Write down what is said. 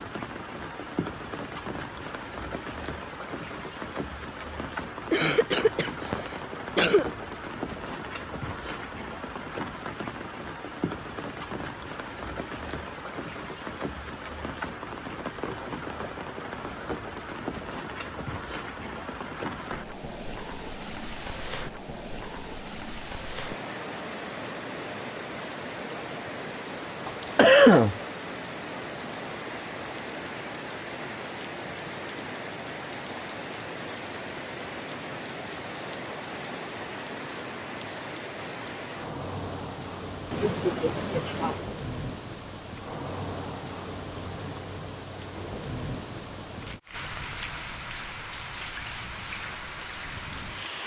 (no speech)